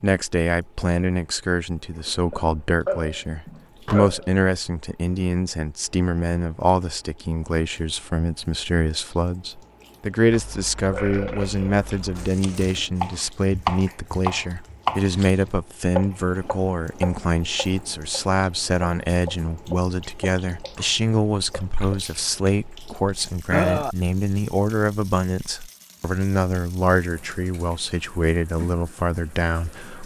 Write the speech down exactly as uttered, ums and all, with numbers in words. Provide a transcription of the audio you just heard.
Next day, I planned an excursion to the so-called Dirt Glacier, the most interesting to Indians and steamermen of all the Stickeen glaciers from its mysterious floods. The greatest discovery was in methods of denudation displayed beneath the glacier. It is made up of thin, vertical, or inclined sheets or slabs set on edge and welded together. The shingle was composed of slate, quartz, and granite, named in the order of abundance. Over another larger tree well situated a little farther down